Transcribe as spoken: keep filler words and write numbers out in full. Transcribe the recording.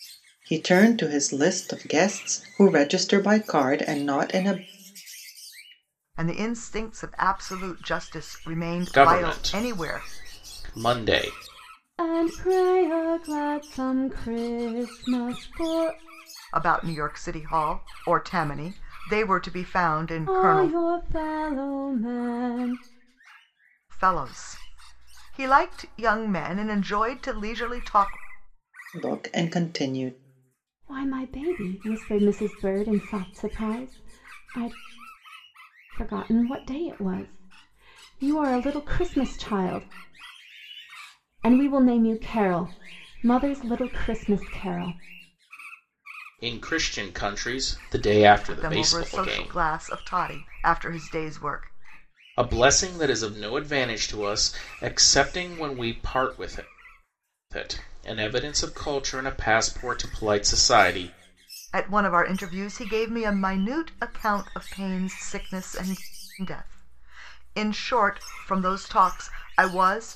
He turned to his list of guests who register by card and not in a... And the instincts of absolute justice remained vital anywhere. Monday. And pray a gladsome Christmas for... About New York City Hall or Tammany, they were to be found in Colonel... your fellow men. Fellows. He liked young men and enjoyed to leisurely talk... Book and continued. Why, my baby, whispered Missus Bird in soft surprise. I'd forgotten what day it was. You are a little Christmas child. And we will name you Carol, Mother's Little Christmas Carol. In Christian countries, the day after the baseball game. Over a social glass of toddy after his day's work. A blessing that is of no advantage to us, excepting when we part with it. An evidence of culture and a passport to polite society. At one of our interviews, he gave me a minute account of pains, sickness, and death. In short, from those talks, I was...